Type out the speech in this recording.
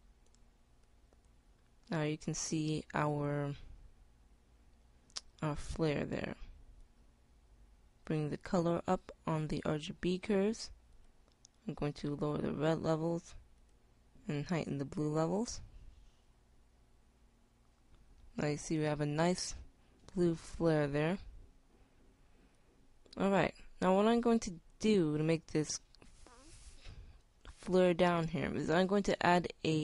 Now you can see our flare there. Bring the color up on the RGB curves. I'm going to lower the red levels and heighten the blue levels. Now you see we have a nice blue flare there. Alright, now what I'm going to do to make this flare down here is I'm going to add a